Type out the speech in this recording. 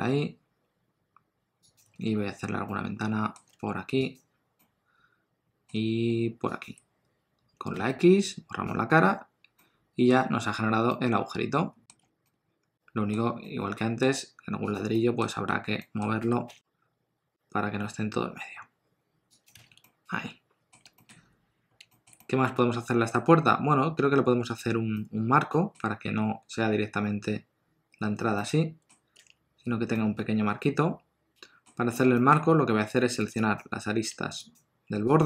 ahí. Y voy a hacerle alguna ventana por aquí y por aquí. Con la X borramos la cara y ya nos ha generado el agujerito. Lo único, igual que antes, en algún ladrillo pues habrá que moverlo para que no esté en todo el medio. Ahí. ¿Qué más podemos hacerle a esta puerta? Bueno, creo que le podemos hacer un marco para que no sea directamente la entrada así, sino que tenga un pequeño marquito. Para hacerle el marco lo que voy a hacer es seleccionar las aristas del borde